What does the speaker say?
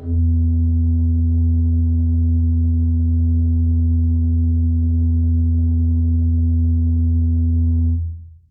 (no speech)